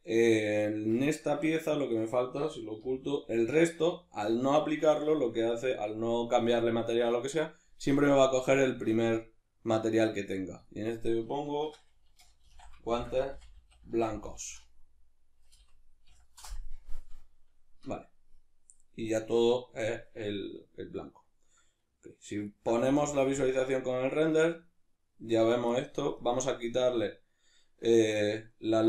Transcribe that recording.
En esta pieza lo que me falta, si lo oculto, el resto, al no aplicarlo, lo que hace, al no cambiarle material o lo que sea, siempre me va a coger el primer material que tenga. Y en este me pongo guantes blancos. Vale. Y ya todo es el blanco. Okay. Si ponemos la visualización con el render, ya vemos esto. Vamos a quitarle la